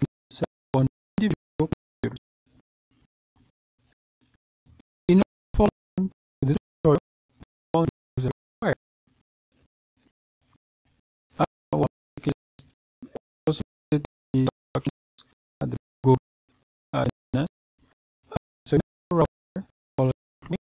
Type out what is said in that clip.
on individual players. In order for one to destroy all is required. One is also the instructions at the go so